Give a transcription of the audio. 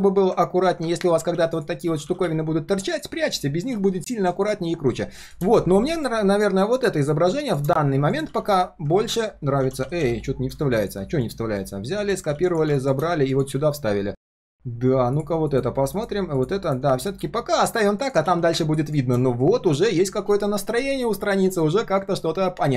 был аккуратнее, если у вас когда-то вот такие вот штуковины будут торчать, спрячьте, без них будет сильно аккуратнее и круче. Вот, но мне, наверное, вот это изображение в данный момент пока больше нравится. Эй, что-то не вставляется. А что не вставляется? Взяли, скопировали, забрали и вот сюда вставили. Да, ну-ка вот это посмотрим. Вот это, да, все-таки пока оставим так, а там дальше будет видно. Но вот уже есть какое-то настроение у страницы, уже как-то что-то понятно.